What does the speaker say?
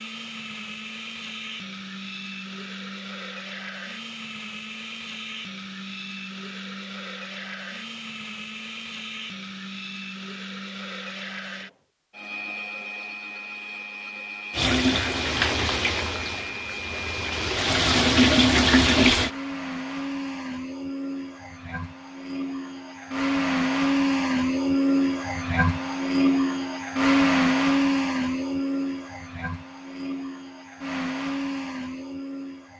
(no speech)